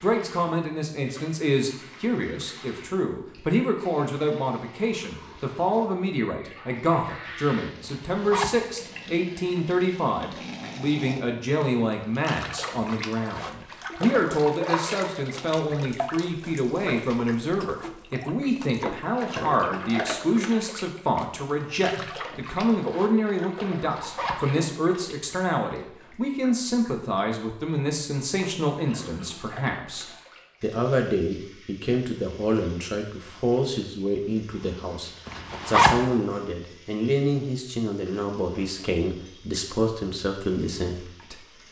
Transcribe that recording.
Drake's comment in this instance is curious, if true, but he records without modification the fall of a meteorite at Gotha, Germany, September 6, 1835, leaving a jelly-like mass on the ground. We are told that this substance fell only 3 feet away from an observer. If we think of how hard the exclusionists have fought to reject the coming of ordinary-looking dust from this Earth's externality, we can sympathize with them in this sensational instance, perhaps. The other day, he came to the hall and tried to force his way into the house. Sir Simon nodded, and leaning his chin on the knob of his cane, disposed himself to listen.